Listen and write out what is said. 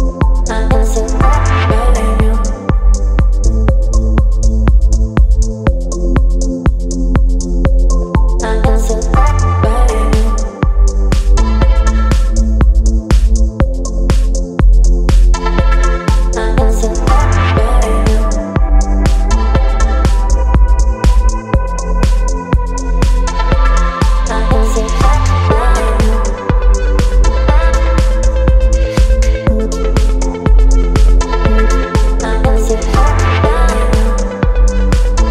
(no speech)